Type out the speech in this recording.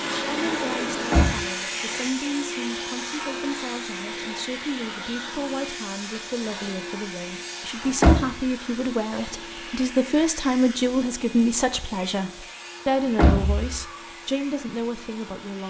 The sunbeams seemed to concentrate themselves on it, and certainly the beautiful white hand looked the lovelier for the rays. I should be so happy if you would wear it. It is the first time a jewel has given me such pleasure. Said in a low voice, Jane doesn't know a thing about your love.